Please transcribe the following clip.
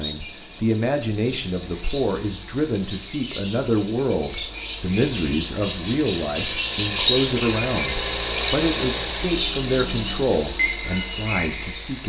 the imagination of the poor is driven to seek another world. The miseries of real life enclose it around, but it escapes from their control and flies to seek